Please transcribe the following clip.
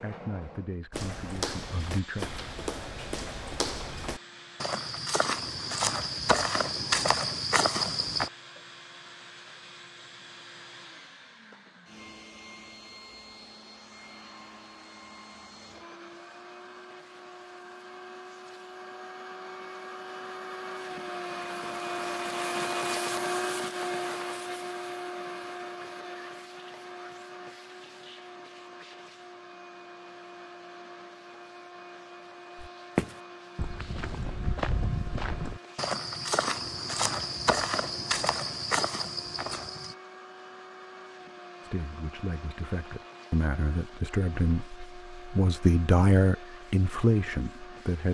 At night, the day's contribution of new tracks. Which leg was defective. The matter that disturbed him was the dire inflation that had